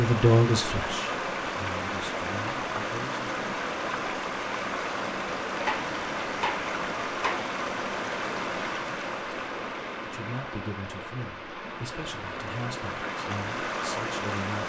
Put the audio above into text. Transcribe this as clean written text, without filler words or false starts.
The dog is flesh. It should not be given too freely, especially to house dogs and such that are not